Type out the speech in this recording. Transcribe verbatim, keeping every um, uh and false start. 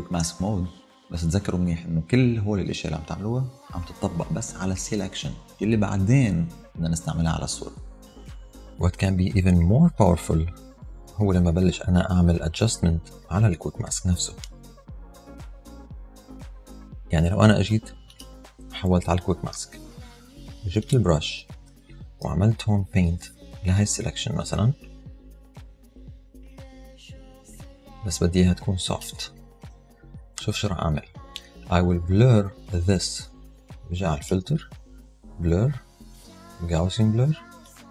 ماسك مود، بس تذكروا منيح انه كل هول الاشياء اللي عم تعملوها عم تطبق بس على السيلكشن اللي بعدين بدنا نستعملها على الصورة. What can be even more powerful هو لما بلش انا اعمل adjustment على الكويك ماسك نفسه. يعني لو انا اجيت حولت على الكويك ماسك وجبت البرش وعملت هون بينت لهي السيلكشن مثلا، بس بدي اياها تكون soft، شوف شو راح اعمل. I will blur this، برجع على الفلتر blur Gaussian blur